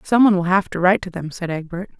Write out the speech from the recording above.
"Someone will have to write to them," said Egbert.